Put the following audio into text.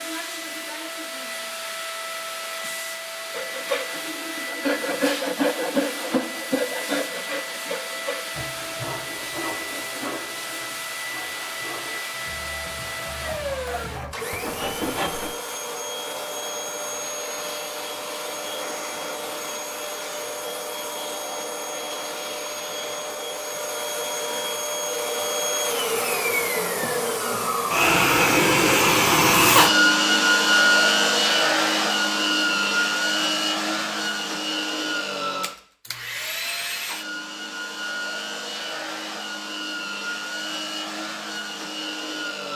(no speech)